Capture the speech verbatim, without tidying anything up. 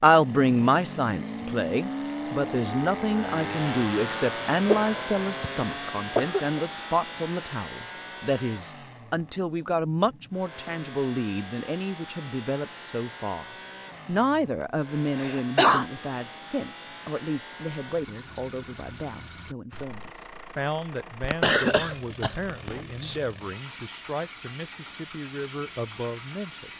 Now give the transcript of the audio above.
I'll bring my science to play, but there's nothing I can do except analyze Stella's stomach contents and the spots on the towel. That is, until we've got a much more tangible lead than any which have developed so far. Neither of the men or women have been with Dad's since, or at least the head waiter, called over by Beth, so informed us. Found that Van Dorn was apparently endeavoring to strike the Mississippi River above Memphis.